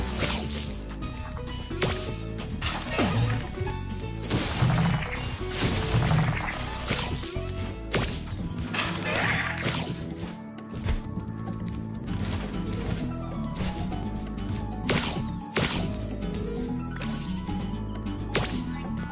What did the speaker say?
(no speech)